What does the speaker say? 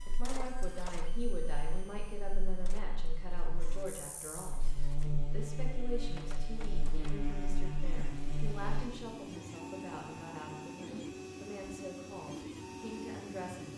If my wife would die and he would die, we might get up another match and cut out Lord George after all. This speculation was too weak even for Mr. Fair. He laughed and shuffled himself about and got out of the room. The man so called came to undress him